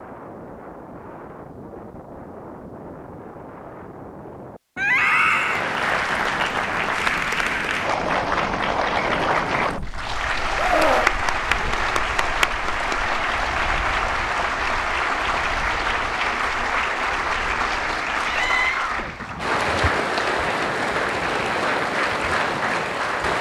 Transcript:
(no speech)